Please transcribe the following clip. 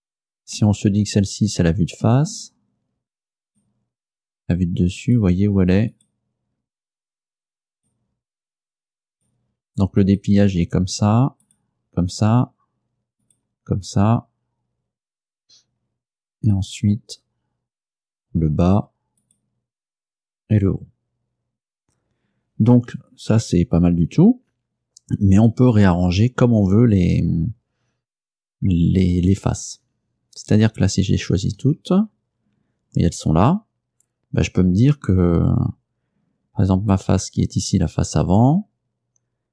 Si on se dit que celle-ci, c'est la vue de face, la vue de dessus, vous voyez où elle est. Donc le dépliage est comme ça, comme ça, comme ça. Et ensuite, le bas et le haut. Donc ça, c'est pas mal du tout. Mais on peut réarranger comme on veut les faces. C'est-à-dire que là, si j'ai choisi toutes, et elles sont là, ben, je peux me dire que, par exemple, ma face qui est ici, la face avant,